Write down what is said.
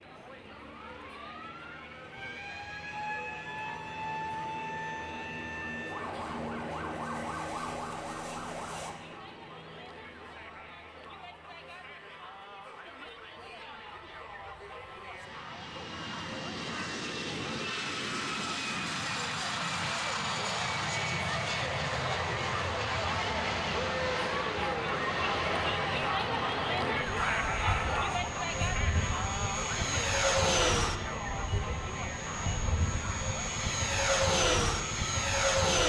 (no speech)